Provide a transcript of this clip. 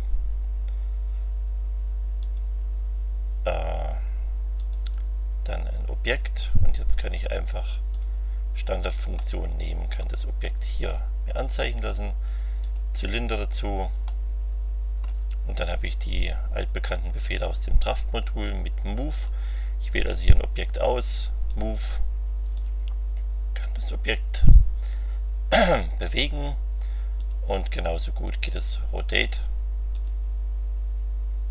dann ein Objekt, und jetzt kann ich einfach Standardfunktion nehmen, kann das Objekt hier mir anzeigen lassen, Zylinder dazu, und dann habe ich die altbekannten Befehle aus dem Draft-Modul mit Move. Ich wähle also hier ein Objekt aus, Move, kann das Objekt bewegen, und genauso gut geht es Rotate.